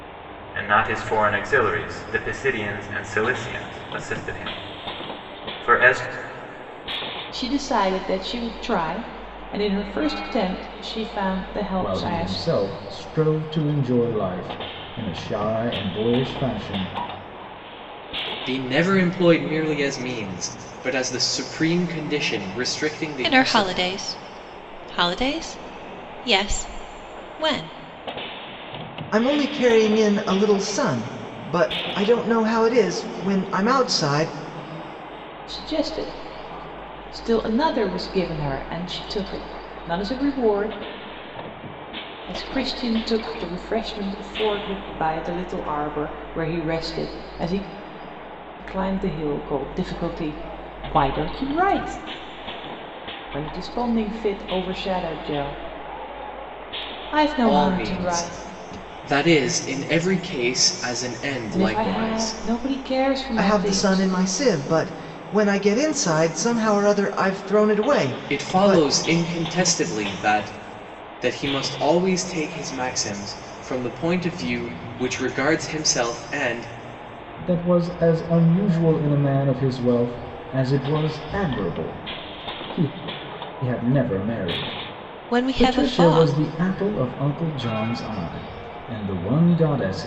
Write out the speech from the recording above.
and not his foreign auxiliaries, the Pisidians and Cilicians, assisted him. For as she decided that she would try, and in her first attempt she found the help she asked. While he himself strove to enjoy life in a shy and boyish fashion. Be never employed merely as means, but as the supreme condition restricting the... And our holidays. Holidays? Yes. When? I'm only carrying in a little sun, but I don't know how it is when I'm outside. Suggested. Still another was given her, and she took it, not as a reward, as Christian took the refreshment afforded by the little arbor where he rested as he climbed the hill called Difficulty. Why don't you write? When the desponding fit overshadowed Joe. I've no heart to write. That is, in every case, as an end likewise. Nobody cares for my I have things. The sun in my sieve, but when I get inside, somehow or other I've thrown it away. It follows incontestably that he must always take his maxims from the point of view which regards himself and... That was as unusual in a man of his wealth as it was admirable. He had never married. When we have a fall. Patricia was the apple of Uncle John's eye, and the one goddess